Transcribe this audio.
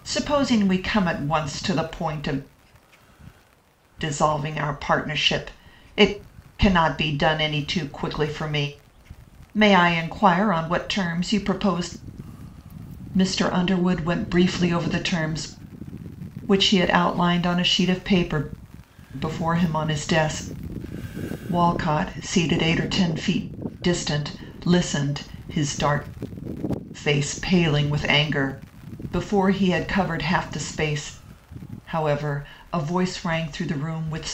Supposing we come at once to the point of dissolving our partnership. It cannot be done any too quickly for me. May I inquire on what terms you propose? Mr. Underwood went briefly over the terms, which he had outlined on a sheet of paper before him on his desk. Walcott, seated 8 or 10 feet distant, listened, his dark face paling with anger. Before he had covered half the space, however, a voice rang through the room with